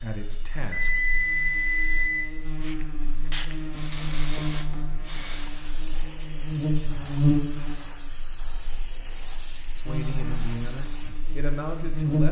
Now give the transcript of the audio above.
at its task. It's waiting in the air. It amounted to less